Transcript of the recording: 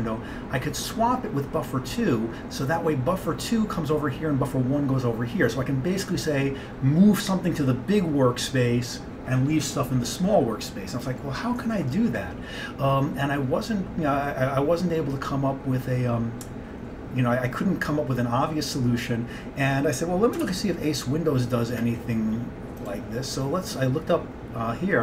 I could swap it with buffer 2, so that way buffer 2 comes over here and buffer 1 goes over here. So I can basically say, move something to the big workspace and leave stuff in the small workspace. And I was like, well, how can I do that? And I wasn't, I wasn't able to come up with a, I couldn't come up with an obvious solution. And I said, well, let me look and see if Ace Windows does anything like this. So I looked up here.